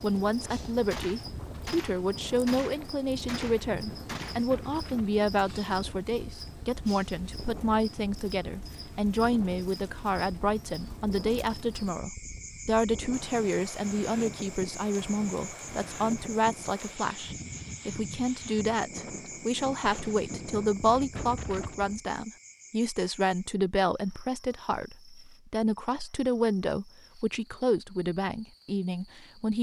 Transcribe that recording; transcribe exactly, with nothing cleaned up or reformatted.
When once at liberty, Peter would show no inclination to return, and would often be about the house for days. Get Morton to put my things together, and join me with the car at Brighton on the day after tomorrow. There are the two terriers and the underkeeper's Irish mongrel that's on to rats like a flash. If we can't do that, we shall have to wait till the bally clockwork runs down. Eustace ran to the bell and pressed it hard, then across to the window, which he closed with a bang, evening, when he